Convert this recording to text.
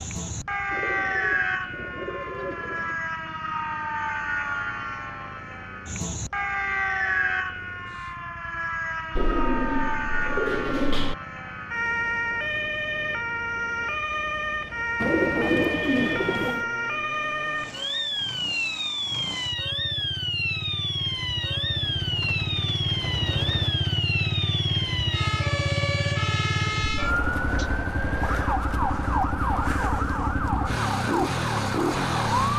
(no speech)